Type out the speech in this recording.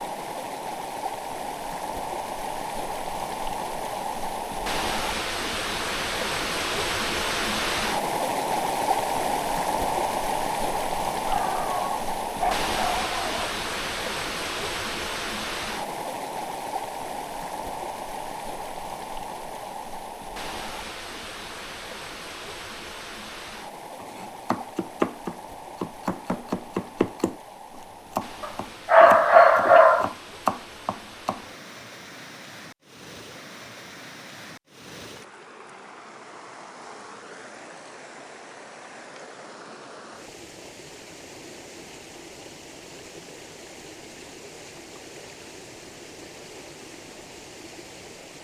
(no speech)